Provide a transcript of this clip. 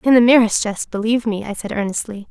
In the merest jest, believe me, I said earnestly.